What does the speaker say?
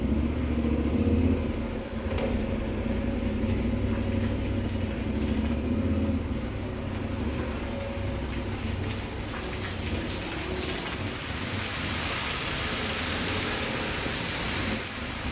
(no speech)